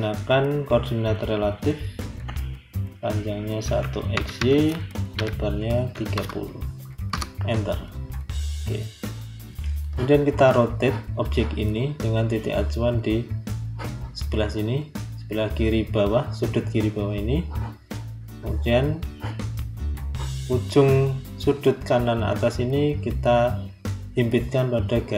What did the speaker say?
Gunakan koordinat relatif, panjangnya 1xy, lebarnya 30. Enter. Oke. Kemudian kita rotate objek ini dengan titik acuan di sebelah sini, sebelah kiri bawah, sudut kiri bawah ini. Kemudian ujung sudut kanan atas ini kita himpitkan pada